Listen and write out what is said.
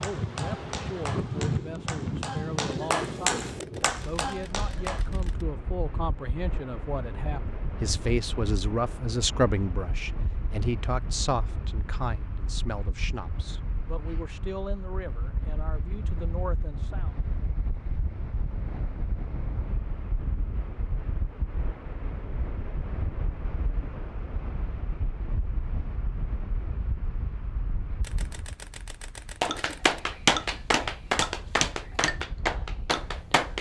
Oh, left shore for the vessel was fairly alongside, though he had not yet come to a full comprehension of what had happened. His face was as rough as a scrubbing brush, and he talked soft and kind and smelled of schnapps. But we were still in the river, and our view to the north and south.